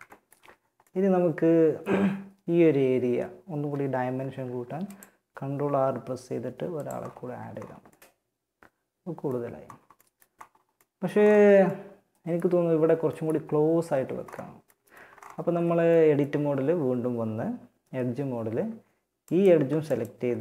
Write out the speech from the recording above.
ഇനി നമുക്ക് ഈ ഒരു ഏരിയ ഒന്നുകൂടി ഡയമെൻഷൻ കൂട്ടാൻ Ctrl R പ്രസ് ചെയ്തിട്ട് ഒരാളെ കൂടെ ആഡ് ചെയ്യാം. കൂടുതലായി. പക്ഷേ എനിക്ക് തോന്നുന്നു ഇവിടെ കുറച്ചും കൂടി ക്ലോസ് ആയിട്ട് വെക്കാം. അപ്പോൾ നമ്മൾ എഡിറ്റ് മോഡിൽ വീണ്ടും വന്ന് എഡ്ജ് മോഡിൽ ഈ എഡ്ജും സെലക്ട് ചെയ്ത്